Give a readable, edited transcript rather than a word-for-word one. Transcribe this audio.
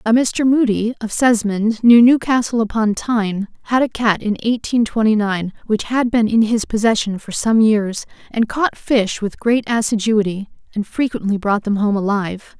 A Mr. Moody of Sesmond, near Newcastle upon Tyne, had a cat in 1829 which had been in his possession for some years, and caught fish with great assiduity, and frequently brought them home alive.